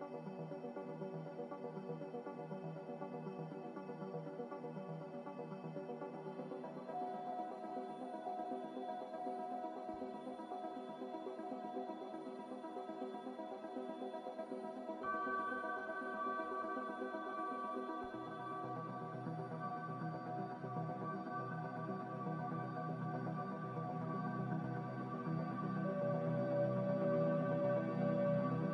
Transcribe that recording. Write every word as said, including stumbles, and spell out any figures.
(no speech)